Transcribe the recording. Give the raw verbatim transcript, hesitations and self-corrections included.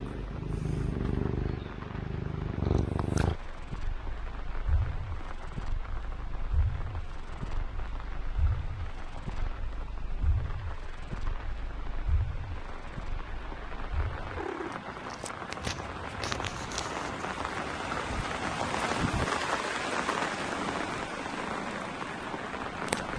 (no speech)